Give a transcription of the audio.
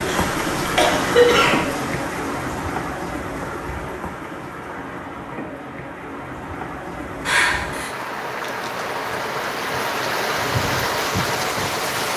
(no speech)